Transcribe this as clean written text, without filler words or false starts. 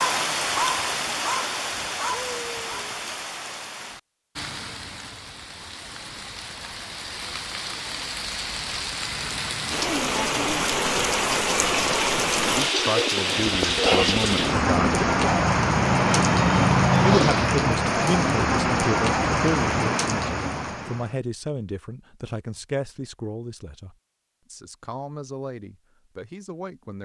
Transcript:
Cycle of duty for a moment forgotten. You would have to put this communicate this computer for my head is so indifferent that I can scarcely scrawl this letter. It's as calm as a lady, but he's awake when